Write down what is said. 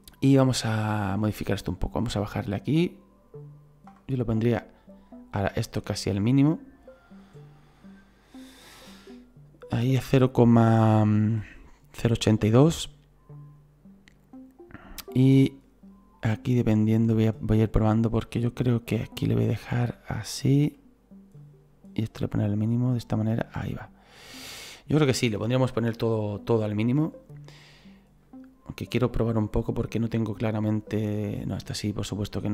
Y vamos a modificar esto un poco. Vamos a bajarle aquí. Yo lo pondría ahora esto casi al mínimo. Ahí a 0,082. Y aquí dependiendo voy a ir probando, porque yo creo que aquí le voy a dejar así. Y esto le voy a poner al mínimo de esta manera. Ahí va. Yo creo que sí, le podríamos poner todo al mínimo. Aunque quiero probar un poco porque no tengo claramente... No, esta sí, por supuesto que no.